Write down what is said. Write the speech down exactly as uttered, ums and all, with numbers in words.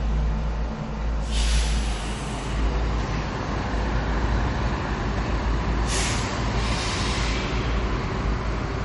(no speech)